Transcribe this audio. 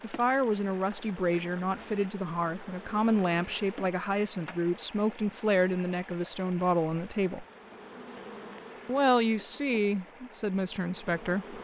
The fire was in a rusty brazier not fitted to the hearth, and a common lamp, shaped like a hyacinth root, smoked and flared in the neck of a stone bottle on the table. "Well, you see," said Mr. Inspector,